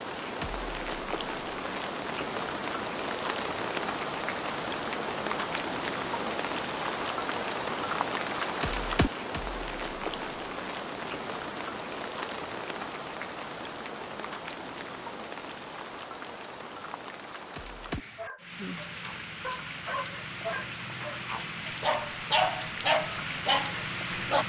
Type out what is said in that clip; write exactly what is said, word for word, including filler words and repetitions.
(no speech)